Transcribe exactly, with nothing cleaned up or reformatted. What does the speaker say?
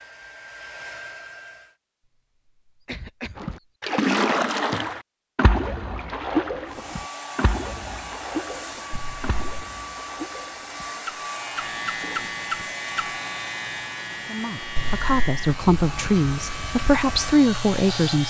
A mop, a coppice or clump of trees, of perhaps three or four acres in